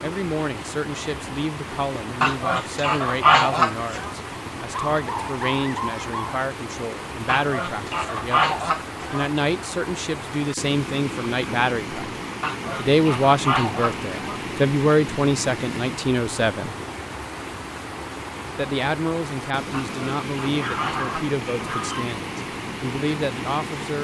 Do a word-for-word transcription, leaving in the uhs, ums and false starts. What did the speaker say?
Every morning, certain ships leave the column and move off seven or eight thousand yards as targets for range measuring, fire control, and battery practice for the others. And at night, certain ships do the same thing for night battery practice. Today was Washington's birthday, February twenty-second, nineteen oh seven. That the admirals and captains did not believe that the torpedo boats could stand it, and believed that the officers